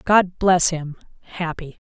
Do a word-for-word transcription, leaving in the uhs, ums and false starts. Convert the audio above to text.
God bless him. Happy.